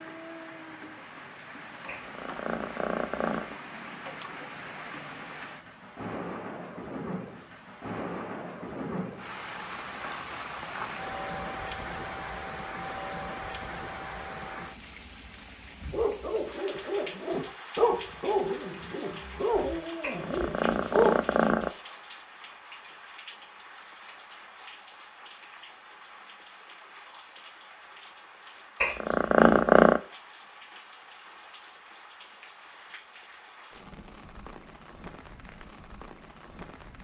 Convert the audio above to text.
(no speech)